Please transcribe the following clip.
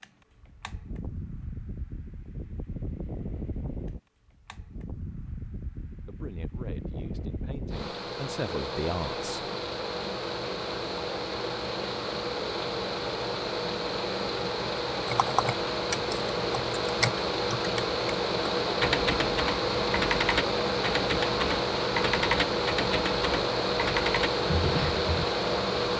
A brilliant red used in painting and several of the arts.